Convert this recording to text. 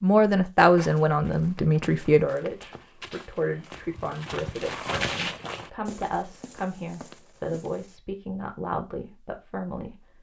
More than 1,000 went on them, Dmitry Fyodorovich retorted Trifon Borissovich. Come to us, come here, said a voice, speaking not loudly, but firmly,